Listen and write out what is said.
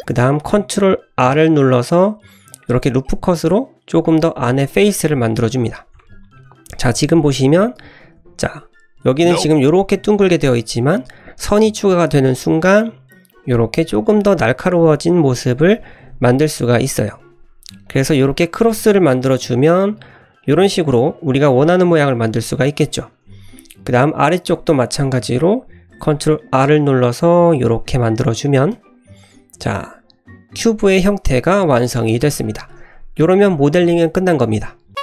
그 다음 컨트롤 R을 눌러서 이렇게 루프 컷으로 조금 더 안에 페이스를 만들어 줍니다. 자, 지금 보시면 자, 여기는 지금 이렇게 둥글게 되어 있지만 선이 추가가 되는 순간 이렇게 조금 더 날카로워진 모습을 만들 수가 있어요. 그래서 이렇게 크로스를 만들어 주면 이런 식으로 우리가 원하는 모양을 만들 수가 있겠죠. 그 다음 아래쪽도 마찬가지로 컨트롤 R을 눌러서 이렇게 만들어 주면 자, 큐브의 형태가 완성이 됐습니다. 이러면 모델링은 끝난 겁니다.